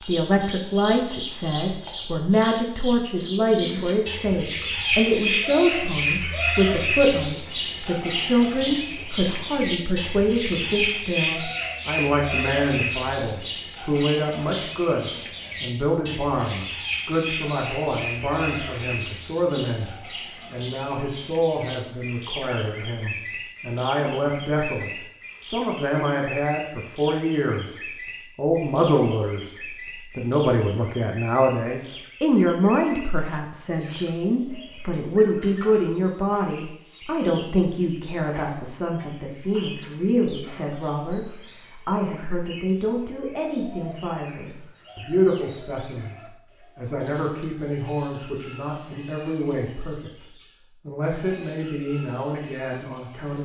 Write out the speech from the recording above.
The electric lights, it said, were magic torches lighted for its sake, and it was so tall, with the footlights, that the children could hardly persuade it to sit still. I'm like the man in the Bible who laid up much goods and builded barns, goods for my boy and barns for him to store them in. And now his soul has been required of him, and I am left desolate. Some of them I have had for 40 years, old muzzle loaders that nobody would look at nowadays. In your mind, perhaps, said Jane, but it wouldn't be good in your body. I don't think you'd care about the Sons of the Phoenix, really, said Robert. I have heard that they don't do anything fiery. A beautiful specimen, as I never keep any horns which are not in every way perfect, unless it may be now and again on account of